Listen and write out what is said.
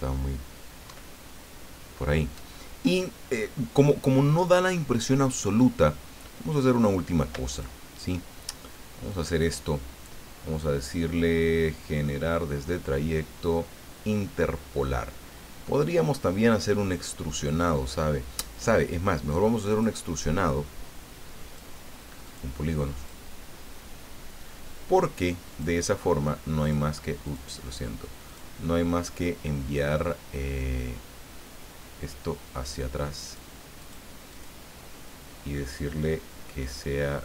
está muy por ahí. Y como no da la impresión absoluta, vamos a hacer una última cosa, ¿sí? Vamos a hacer esto. Vamos a decirle generar desde trayecto, interpolar. Podríamos también hacer un extrusionado, ¿sabe? Es más, mejor vamos a hacer un extrusionado en polígonos. Porque de esa forma no hay más que, no hay más que enviar esto hacia atrás y decirle que sea